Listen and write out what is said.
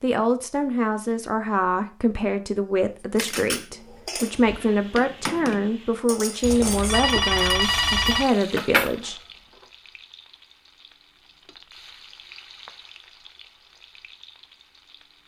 The old stone houses are high compared to the width of the street, which makes an abrupt turn before reaching the more level ground at the head of the village.